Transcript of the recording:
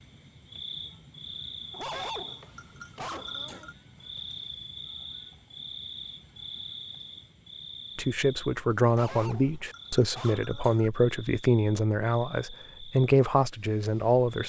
Two ships which were drawn up on the beach, so submitted upon the approach of the Athenians and their allies, and gave hostages and all other